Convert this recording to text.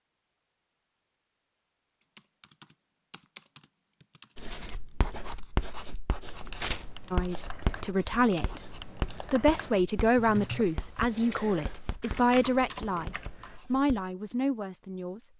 To retaliate. The best way to go around the truth, as you call it, is by a direct lie. My lie was no worse than yours.